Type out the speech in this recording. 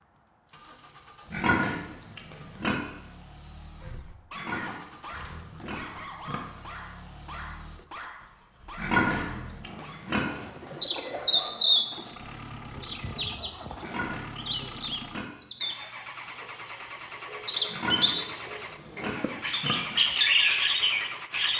(no speech)